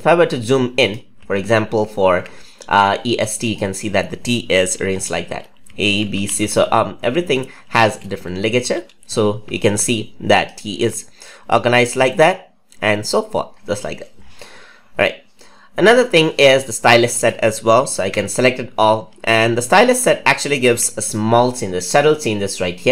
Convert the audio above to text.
If I were to zoom in, for example, for EST, you can see that the T is arranged like that, A, B, C. So everything has different ligature. So you can see that T is organized like that, and so forth, just like that. All right. Another thing is the stylus set as well. So I can select it all, and the stylus set actually gives a small changes, subtle changes right here.